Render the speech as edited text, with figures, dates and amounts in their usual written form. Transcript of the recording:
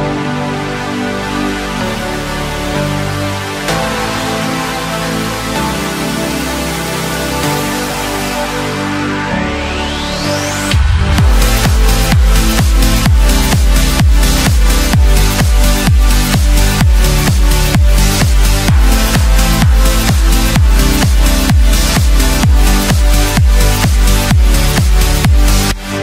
(no speech)